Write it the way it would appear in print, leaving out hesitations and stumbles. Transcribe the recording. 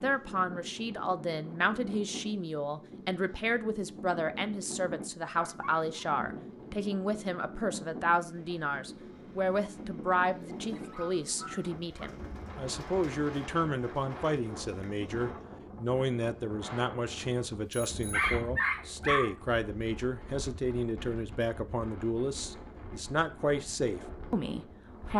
Thereupon Rashid al-Din mounted his she-mule and repaired with his brother and his servants to the house of Ali Shar, taking with him a purse of 1,000 dinars, wherewith to bribe the chief of police should he meet him. I suppose you're determined upon fighting, said the Major, knowing that there was not much chance of adjusting the quarrel. Stay, cried the Major, hesitating to turn his back upon the duelists. It's not quite safe. Me, for